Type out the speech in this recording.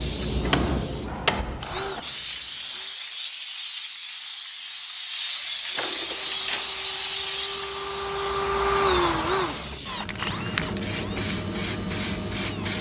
(no speech)